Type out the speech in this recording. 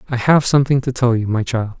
I have something to tell you, my child.